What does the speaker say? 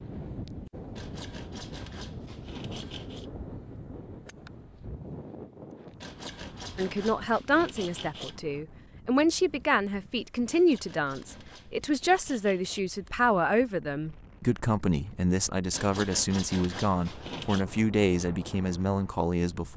and could not help dancing a step or two, and when she began, her feet continued to dance. It was just as though the shoes had power over them. Good company, and this I discovered as soon as he was gone, for in a few days I became as melancholy as before.